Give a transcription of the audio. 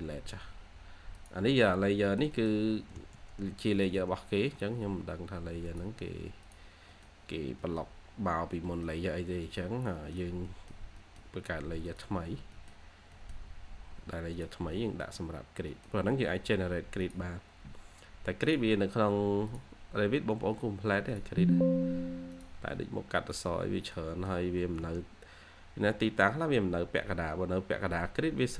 lệ cha anh ấy giờ layer ní cứ chia layer bọc kế chẳng nhưng đang thay layer những cái bật lọc bao bị môn layer ấy thì chẳng dương với cả layer mấy đại layer mấy đã xâm nhập grid và nó như ai generate grid 3 tại grid vì nó không Revit bóng bóng cùng plate này grid tại định một cắt sỏi vì chờ hay vì mình nợ tí táng là vì mình nợ bẹ cả đá và nợ bẹ cả đá grid vì